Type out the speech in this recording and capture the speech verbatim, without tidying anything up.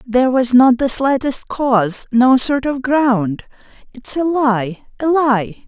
There was not the slightest cause, no sort of ground. It's a lie, a lie.